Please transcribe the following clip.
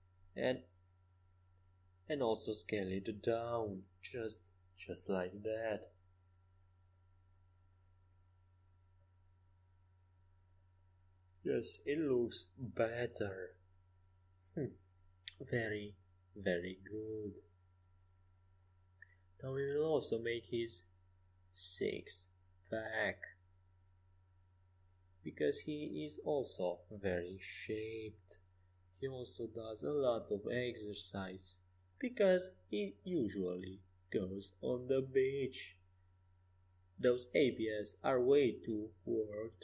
and also scale it down, just like that. Yes, it looks better. Very, very good. Now we will also make his 6-pack, because he is also very shaped. He also does a lot of exercise, because he usually goes on the beach. Those ABS are way too worked